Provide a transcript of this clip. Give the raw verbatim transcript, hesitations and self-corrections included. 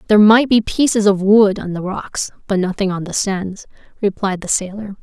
"There might be pieces of wood on the rocks, but nothing on the sands," replied the sailor.